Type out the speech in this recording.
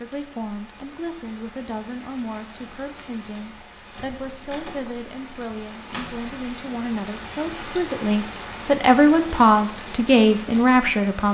perfectly formed and glistened with a dozen or more superb tintings that were so vivid and brilliant and blended into one another so exquisitely that everyone paused to gaze enraptured upon